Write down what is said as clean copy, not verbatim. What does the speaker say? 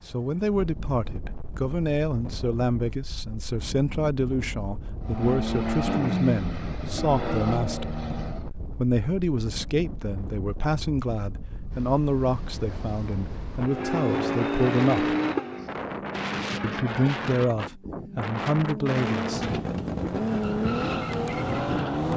So when they were departed, Gouvernail and Sir Lambegus and Sir Centride de Lushon, that were Sir Tristram's men, sought their master. When they heard he was escaped then they were passing glad, and on the rocks they found him, and with towers they pulled him up, to drink thereof, and 100 ladies.